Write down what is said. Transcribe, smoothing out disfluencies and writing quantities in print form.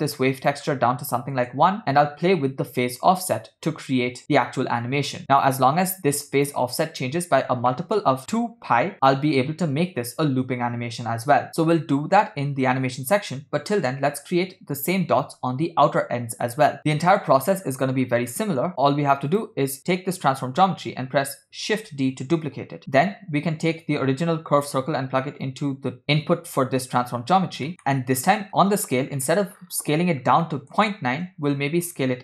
this wave texture down to something like 1, and I'll play with the phase offset to create the actual animation. Now, as long as this phase offset changes by a multiple of 2 pi, I'll be able to make this a looping animation as well. So we'll do that in the animation section, but till then, let's create the same dots on the outer ends as well. The entire process is going to be very similar. All we have to do is take this transform geometry and press Shift D to duplicate it. Then we can take the original curved circle and plug it into the input for this transform geometry. And this time on the scale, instead of scaling it down to 0.9, we'll maybe scale it